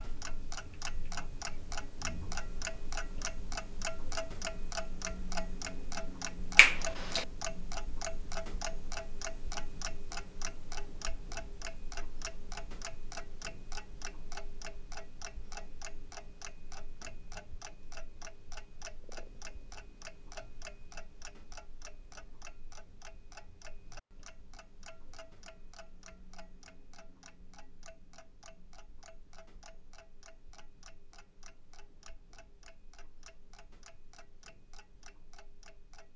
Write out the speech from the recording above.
(no speech)